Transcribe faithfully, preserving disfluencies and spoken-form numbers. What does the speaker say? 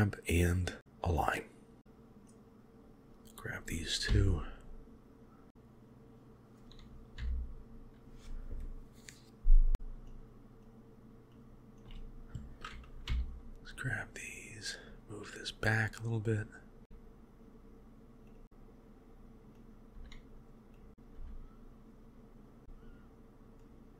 and align. Grab these two. Let's grab these, move this back a little bit.